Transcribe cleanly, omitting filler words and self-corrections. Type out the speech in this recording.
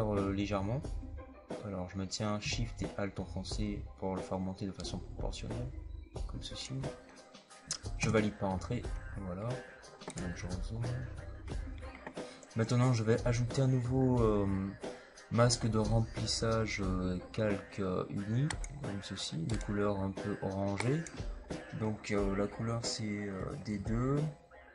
légèrement. Alors je maintiens Shift et Alt en français pour le faire monter de façon proportionnelle, comme ceci. Je valide par entrée, voilà. Donc je rezoome. Maintenant je vais ajouter un nouveau masque de remplissage calque uni, comme ceci, de couleur un peu orangée. Donc la couleur c'est D2,